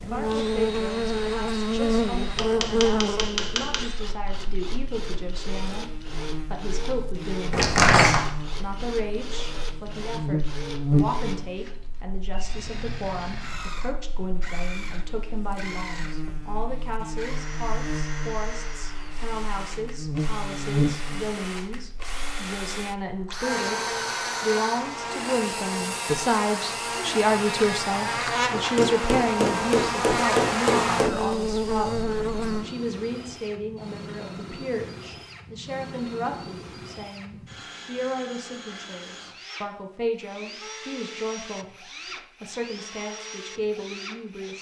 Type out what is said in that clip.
Not his desire to do evil to Josiana, but his hope of doing good. Not the rage, but the effort, the wapentake, and the justice of the quorum approached Gwynplaine and took him by the arms. All the castles, parks, forests, townhouses, palaces, domains, Josiana included, belonged to Gwynplaine. Besides, she argued to herself that she was repairing the abuse of power committed by her honest father. She was reinstating a member of the peerage. The sheriff interrupted, saying, "Here are the signatures." Barkilphedro, he was joyful, a circumstance which gave a lugubrious